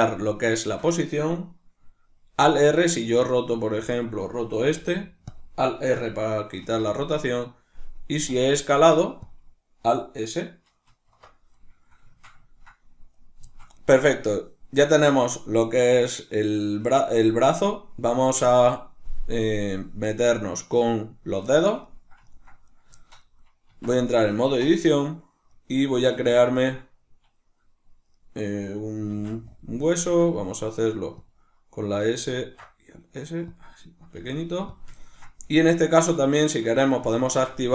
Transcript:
lo que es la posición. Al R si yo roto, por ejemplo, roto este. Al R para quitar la rotación. Y si he escalado, al S. Perfecto. Ya tenemos lo que es el brazo. Vamos a meternos con los dedos. Voy a entrar en modo edición y voy a crearme un hueso. Vamos a hacerlo con la S y el S, así pequeñito. Y en este caso también, si queremos, podemos activar